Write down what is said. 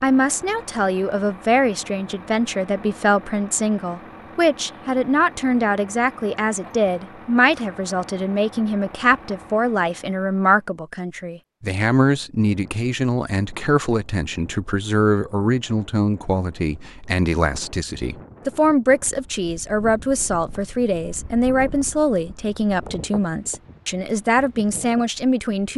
I must now tell you of a very strange adventure that befell Prince Zingle, which, had it not turned out exactly as it did, might have resulted in making him a captive for life in a remarkable country. The hammers need occasional and careful attention to preserve original tone quality and elasticity. The formed bricks of cheese are rubbed with salt for 3 days, and they ripen slowly, taking up to 2 months. Is that of being sandwiched in between two